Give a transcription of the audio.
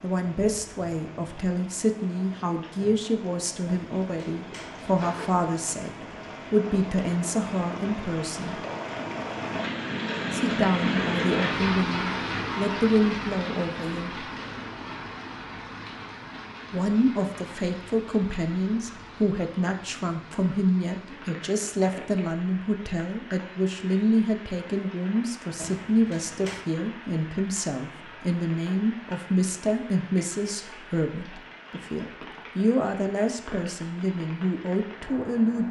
The one best way of telling Sydney how dear she was to him already, for her father's sake, would be to answer her in person. Sit down by the open window, let the wind blow over you. One of the faithful companions, who had not shrunk from him yet, had just left the London hotel at which Linley had taken rooms for Sydney Westerfield and himself, in the name of Mr. and Mrs. Herbert Westerfield. You are the last person living who ought to allude